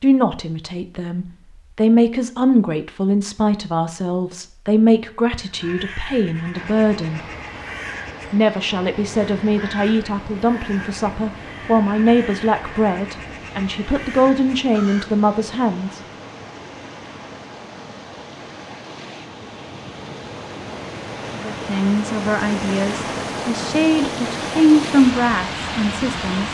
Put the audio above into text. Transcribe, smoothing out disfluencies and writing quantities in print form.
Do not imitate them. They make us ungrateful in spite of ourselves. They make gratitude a pain and a burden. Never shall it be said of me that I eat apple dumpling for supper, while my neighbours lack bread." And she put the golden chain into the mother's hands. The things of our ideas, the shade which came from brass and systems,